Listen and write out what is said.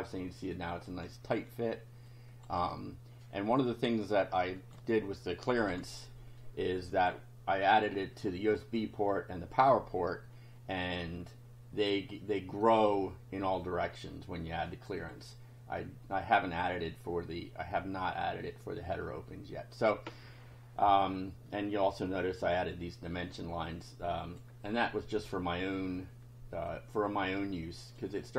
So you see it now, it's a nice tight fit. And one of the things that I did with the clearance is that I added it to the USB port and the power port, and they grow in all directions when you add the clearance. I haven't added it for I have not added it for the header openings yet. So, and you also notice I added these dimension lines, and that was just for my own use, because it started